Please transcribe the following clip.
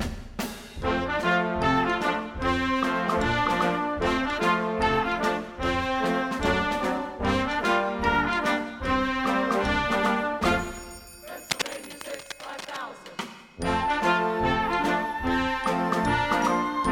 (no speech)